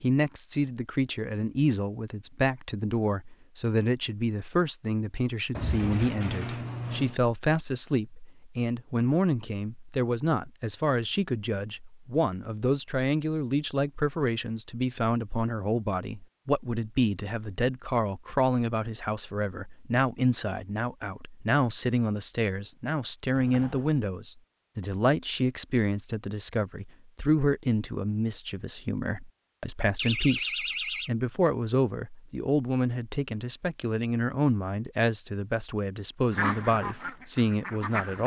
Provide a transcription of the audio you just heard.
He next seated the creature at an easel with its back to the door, so that it should be the first thing the painter should see when he entered. She fell fast asleep, and when morning came there was not, as far as she could judge, one of those triangular leech-like perforations to be found upon her whole body. What would it be to have the dead Karl crawling about his house forever, now inside, now out, now sitting on the stairs, now staring in at the windows? The delight she experienced at the discovery threw her into a mischievous humor. It passed in peace, and before it was over, the old woman had taken to speculating in her own mind as to the best way of disposing of the body, seeing it was not at